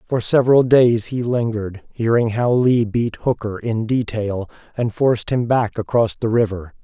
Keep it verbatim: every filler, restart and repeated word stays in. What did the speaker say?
For several days he lingered, hearing how Lee beat Hooker in detail and forced him back across the river.